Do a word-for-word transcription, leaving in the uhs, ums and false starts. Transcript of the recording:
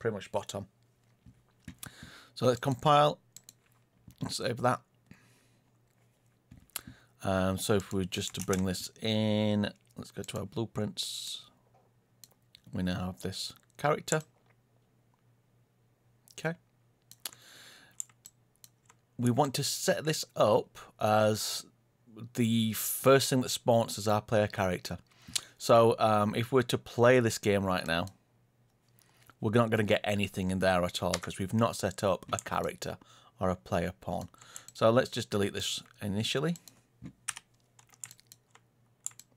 pretty much spot on. So let's compile, save that. Um, so if we just to bring this in, let's go to our blueprints. We now have this character. Okay. We want to set this up as the first thing that spawns as our player character. So um, if we're to play this game right now, we're not going to get anything in there at all because we've not set up a character or a player pawn. So let's just delete this initially.